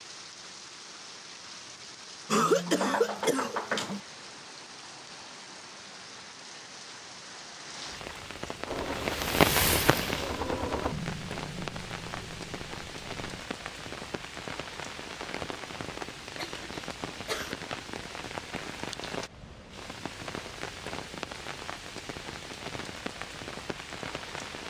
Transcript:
(no speech)